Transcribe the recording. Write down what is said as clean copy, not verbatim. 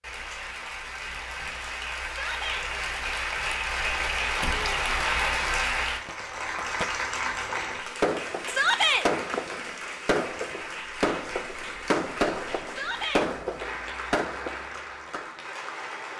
(no speech)